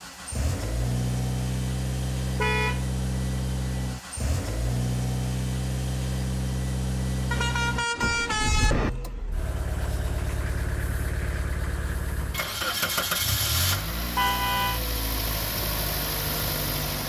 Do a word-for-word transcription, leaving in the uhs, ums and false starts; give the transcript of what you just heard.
(no speech)